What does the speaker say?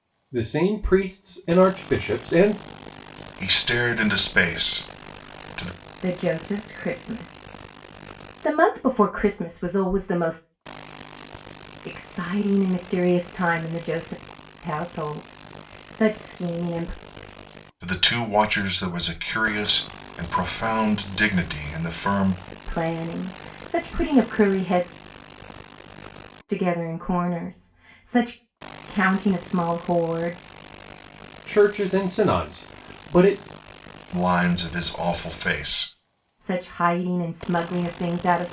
The same priests and archbishops and... He stared into space. The Joseph's Christmas. The month before Christmas was always the most exciting and mysterious time in the Joseph household. Such scheming and... For the two watchers there was a curious and profound dignity in the firm planning, such putting of curly heads together in corners, such counting of small hoards, churches and synods, but it... lines of his awful face, such hiding and smuggling of things out of